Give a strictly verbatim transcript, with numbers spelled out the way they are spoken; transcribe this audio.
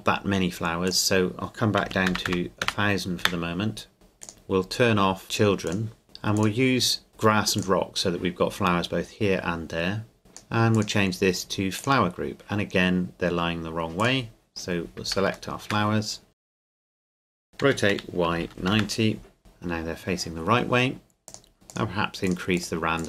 that many flowers, so I'll come back down to a thousand for the moment. We'll turn off children and we'll use grass and rock so that we've got flowers both here and there. And we'll change this to flower group, and again they're lying the wrong way, so we'll select our flowers, rotate Y ninety, and now they're facing the right way, and perhaps increase the random